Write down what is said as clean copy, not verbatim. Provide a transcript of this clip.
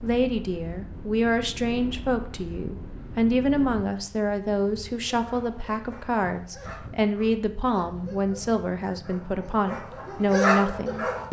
"Lady dear, we are a strange folk to you, and even among us there are those who shuffle the pack of cards and read the palm when silver has been put upon it, knowing nothing.